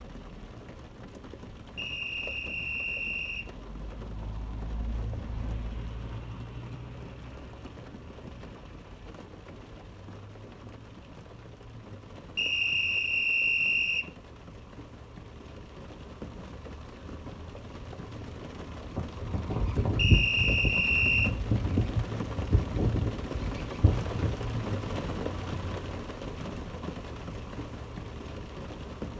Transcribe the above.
(no speech)